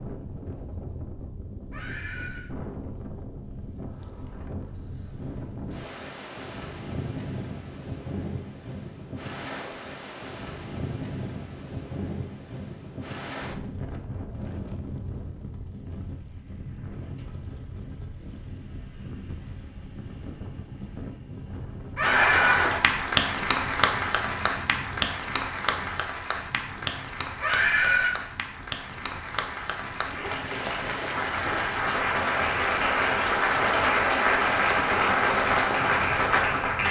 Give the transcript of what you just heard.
(no speech)